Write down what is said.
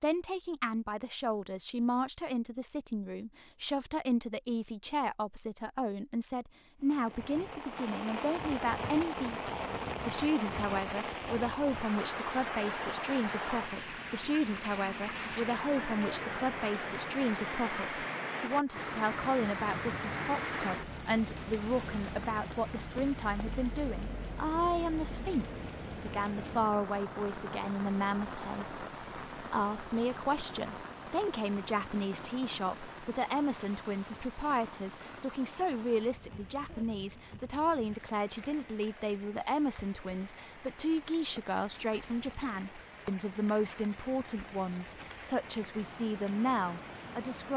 Then taking Anne by the shoulders, she marched her into the sitting room, shoved her into the easy chair opposite her own, and said, "Now begin at the beginning and don't leave out any details." The students, however, were the hope on which the club based its dreams of profit. He wanted to tell Colin about Dickie's Fox Club and the Rook and about what the Springtime had been doing. "I am the Sphinx," began the faraway voice again in the mammoth head. "Ask me a question." Then came the Japanese tea shop, with the Emerson twins as proprietors, looking so realistically Japanese that Arlene declared she didn't believe they were the Emerson twins, but 2 geisha girls straight from Japan. Of the most important ones, such as we see them now, are described